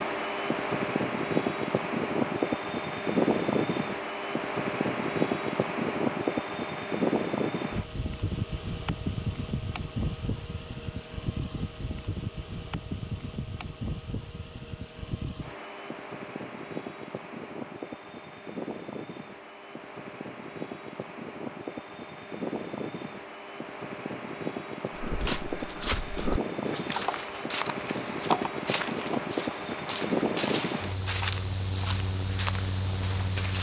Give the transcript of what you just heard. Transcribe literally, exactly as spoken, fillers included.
(no speech)